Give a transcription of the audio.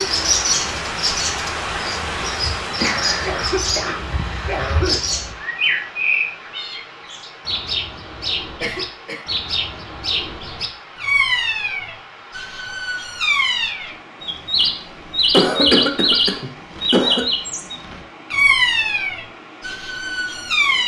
(no speech)